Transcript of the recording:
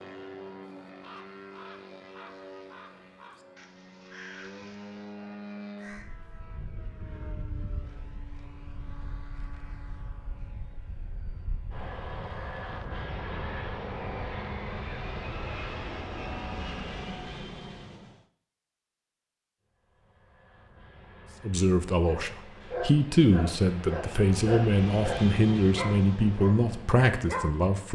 Observed Alosha. He too said that the face of a man often hinders many people not practiced in love